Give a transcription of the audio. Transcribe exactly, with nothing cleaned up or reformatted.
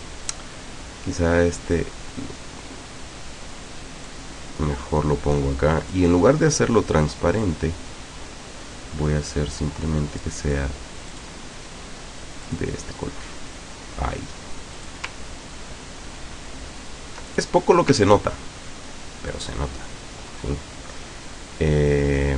quizá este mejor lo pongo acá, y en lugar de hacerlo transparente voy a hacer simplemente que sea de este color. Ahí es poco lo que se nota, pero se nota, ¿sí? eh,